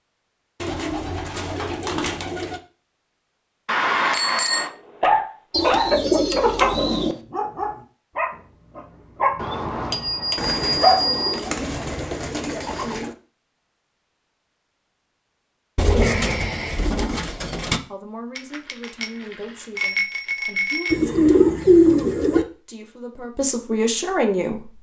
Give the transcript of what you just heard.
All the more reason for returning in good season. And who has to talk? Do you for the purpose of reassuring you?